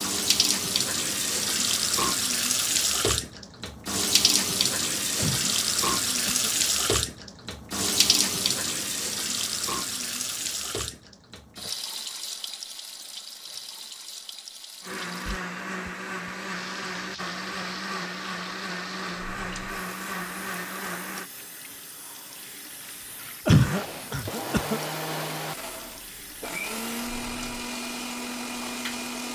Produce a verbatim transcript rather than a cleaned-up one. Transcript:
(no speech)